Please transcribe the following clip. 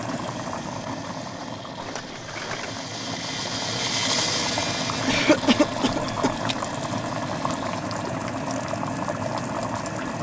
(no speech)